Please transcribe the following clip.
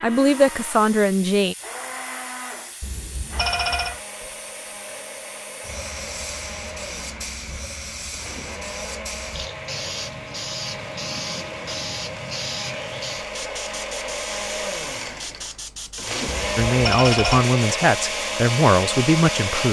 I believe that Cassandra and Jane remain always upon women's hats, their morals would be much improved.